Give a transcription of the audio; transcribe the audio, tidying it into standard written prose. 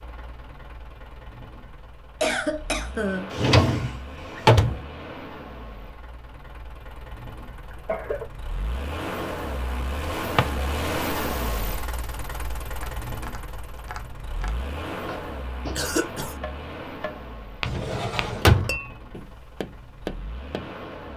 (no speech)